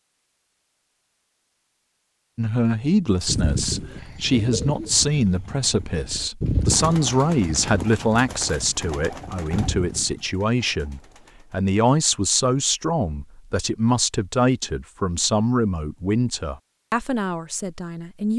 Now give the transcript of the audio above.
In her heedlessness, she has not seen the precipice. The sun's rays had little access to it owing to its situation, and the ice was so strong that it must have dated from some remote winter. "Half an hour," said Dinah, "and